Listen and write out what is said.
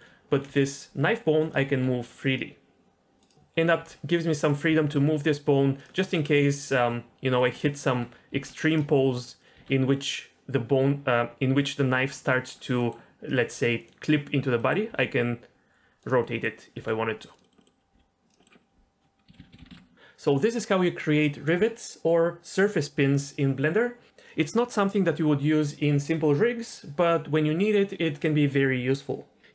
but this knife pawn I can move freely. And that gives me some freedom to move this pawn just in case, you know, I hit some extreme pose in which the knife starts to, let's say, clip into the body. I can rotate it if I wanted to. So this is how you create rivets or surface pins in Blender. It's not something that you would use in simple rigs, but when you need it, it can be very useful.